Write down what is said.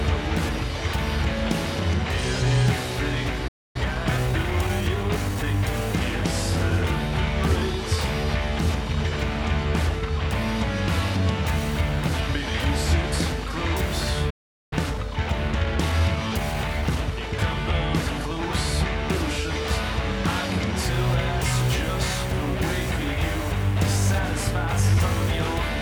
(no speech)